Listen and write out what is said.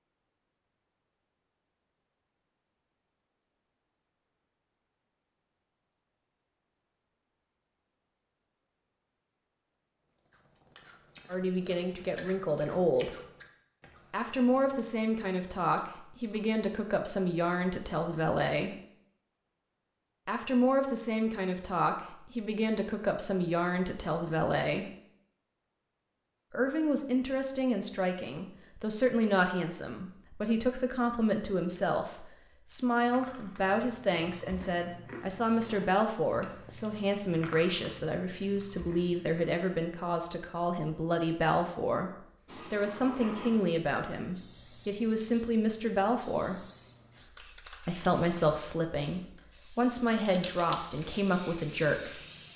Already beginning to get wrinkled and old. After more of the same kind of talk, he began to cook up some yarn to tell the valet. After more of the same kind of talk, he began to cook up some yarn to tell the valet. Irving was interesting and striking, though certainly not handsome, but he took the compliment to himself, smiled, bowed his thanks, and said, "I saw Mr. Balfour, so handsome and gracious that I refused to believe there had ever been cause to call him Bloody Balfour. There was something kingly about him, yet he was simply Mr. Balfour." I felt myself slipping. Once my head dropped and came up with a jerk.